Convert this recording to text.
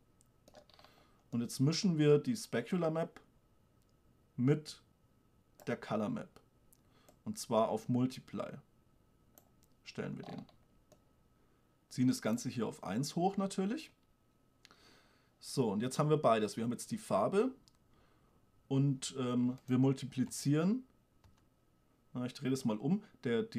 Und jetzt mischen wir die Specular Map mit der Color Map. Und zwar auf Multiply stellen wir den. Ziehen das Ganze hier auf 1 hoch natürlich. So, und jetzt haben wir beides. Wir haben jetzt die Farbe und wir multiplizieren. Ich drehe das mal um. Die